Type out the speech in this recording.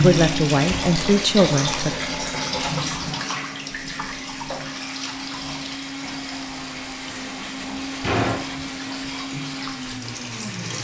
was left a wife and 3 children.